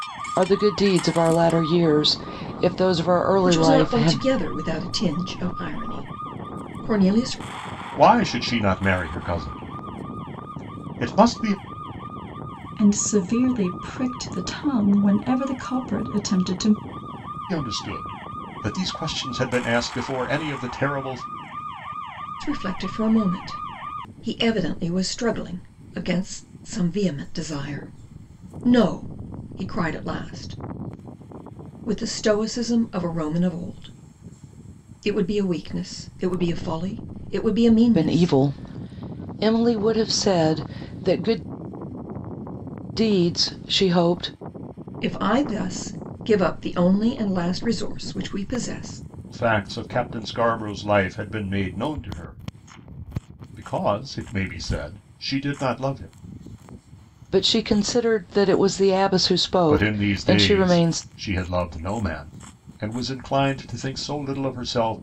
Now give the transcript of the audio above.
are the good deeds of our latter years, if those of our early life had... together without a tinge of irony. Cornelius... Why should she not marry her cousin? It must be... And severely pricked the tongue whenever the culprit attempted to... He understood that these questions had been asked before any of the terrible... Reflected for a moment. He evidently was struggling against some vehement desire. "No," he cried at last, with the stoicism of a Roman of old. "It would be a weakness, it would be a folly, it would be a meanness." Been evil. Emily would have said that good deeds, she hoped. "If I thus give up the only and last resource which we possess..." Facts of Captain Scarborough's life had been made known to her, because, it may be said, she did not love him. But she considered that it was the abbess who spoke, but in these days, she had loved no man, and was inclined to think so little of herself